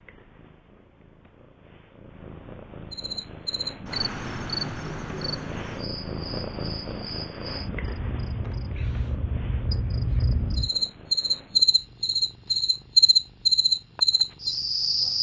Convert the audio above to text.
(no speech)